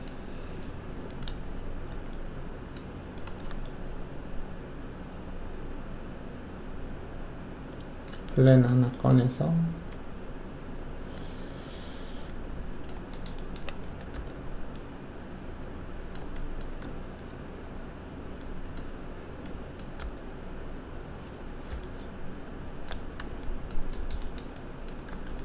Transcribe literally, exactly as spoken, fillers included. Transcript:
플랜 하나 꺼내서